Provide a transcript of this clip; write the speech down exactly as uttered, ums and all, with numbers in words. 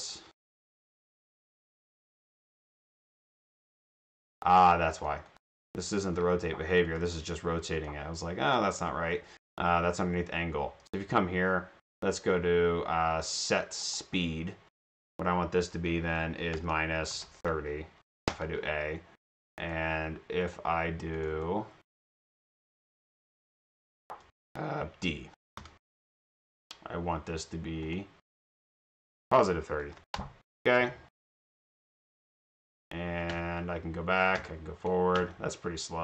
Ah, that's why. This isn't the rotate behavior. This is just rotating it. I was like, oh, that's not right. Uh, that's underneath angle. So if you come here, let's go to uh, set speed. What I want this to be then is minus thirty if I do A. And if I do uh, D, I want this to be positive thirty. Okay. And I can go back, I can go forward. That's pretty slow.